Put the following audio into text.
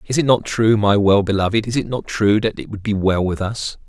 Is it not true, my well-beloved? Is it not true that it would be well with us?